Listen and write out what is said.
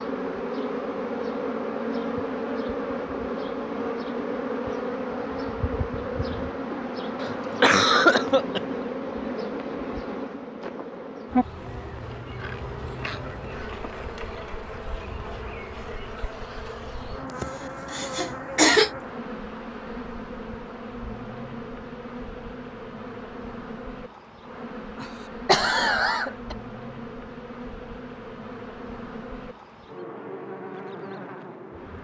(no speech)